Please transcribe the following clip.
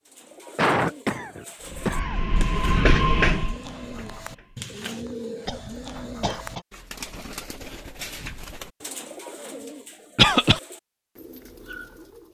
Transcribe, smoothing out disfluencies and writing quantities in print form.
(no speech)